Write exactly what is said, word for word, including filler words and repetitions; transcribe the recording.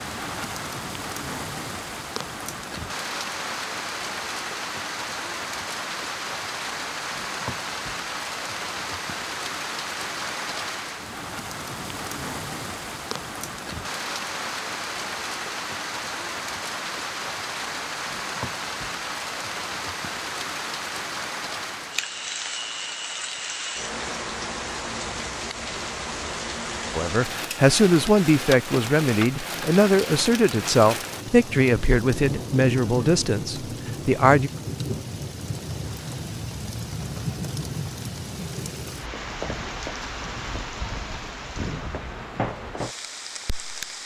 However, as soon as one defect was remedied, another asserted itself. Victory appeared within measurable distance. The arduous